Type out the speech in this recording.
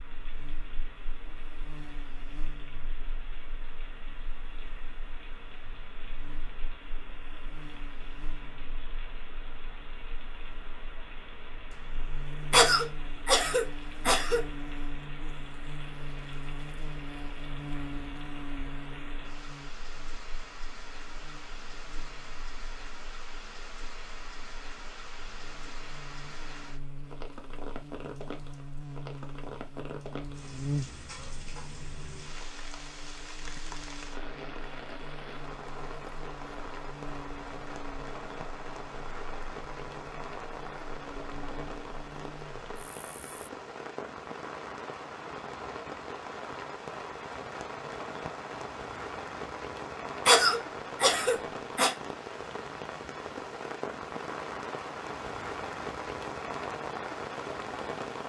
(no speech)